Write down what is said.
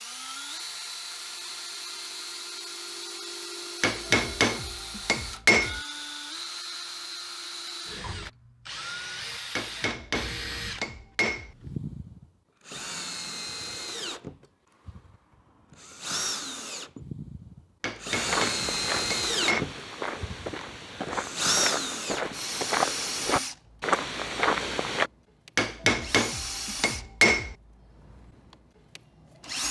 (no speech)